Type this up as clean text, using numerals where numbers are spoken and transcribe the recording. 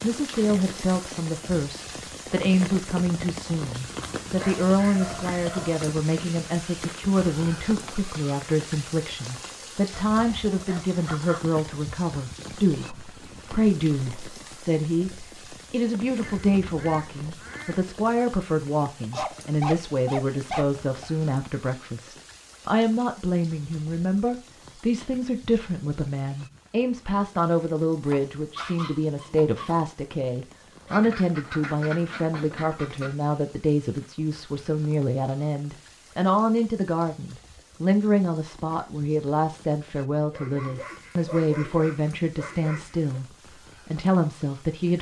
Mrs. Dale had felt from the first that Ames was coming too soon, that the Earl and the Squire together were making an effort to cure the wound too quickly after its infliction, that time should have been given to her girl to recover. "Do, pray do," said he. "It is a beautiful day for walking." But the Squire preferred walking, and in this way they were disposed of soon after breakfast. "I am not blaming him, remember. These things are different with a man." Ames passed on over the little bridge, which seemed to be in a state of fast decay, unattended to by any friendly carpenter now that the days of its use were so nearly at an end, and on into the garden, lingering on the spot where he had last said farewell to Lily, on his way before he ventured to stand still and tell himself that he had